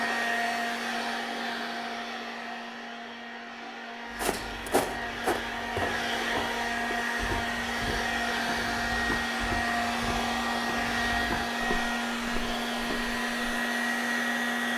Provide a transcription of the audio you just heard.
(no speech)